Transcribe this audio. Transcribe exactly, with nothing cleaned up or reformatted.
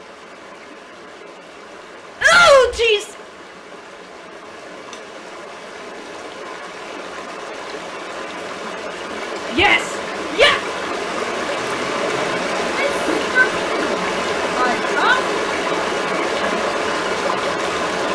Oh, jeez! Yes! Yeah!